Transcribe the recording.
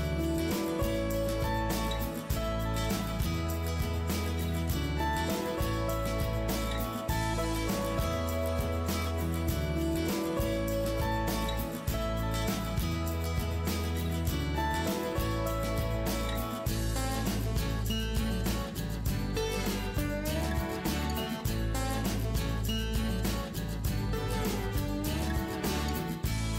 (no speech)